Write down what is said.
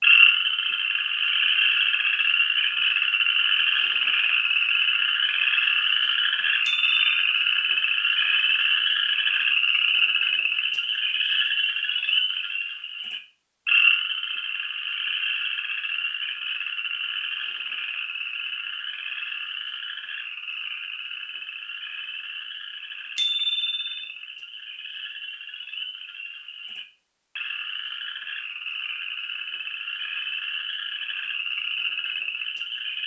(no speech)